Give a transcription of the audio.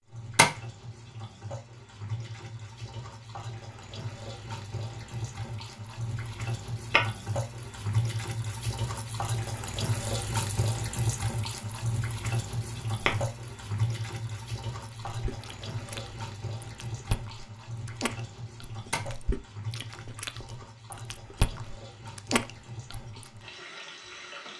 (no speech)